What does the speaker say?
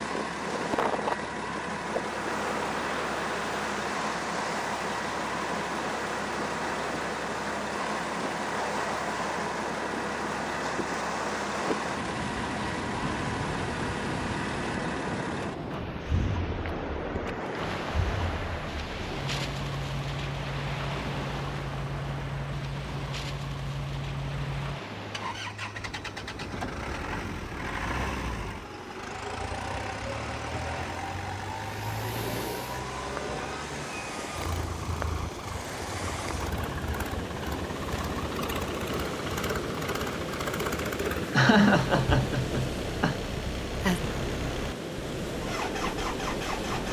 (no speech)